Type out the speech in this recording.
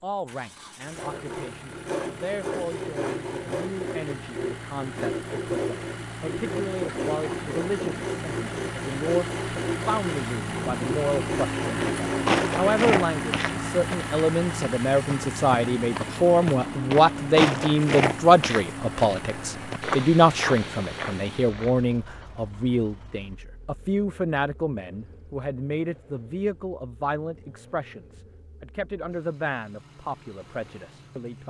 all ranks and occupations, therefore join new energy in the concept of Buddha, particularly as far as the religious sentiments of the North profoundly rooted by the moral structure. However, language and certain elements of American society may perform what they deem the drudgery of politics. They do not shrink from it when they hear warning of real danger. A few fanatical men who had made it the vehicle of violent expressions had kept it under the ban of popular prejudice.